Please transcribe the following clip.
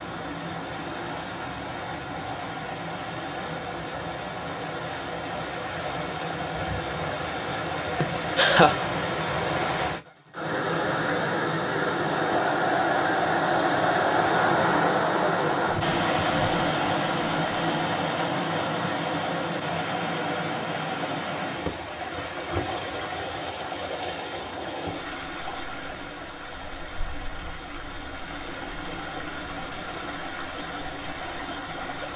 (no speech)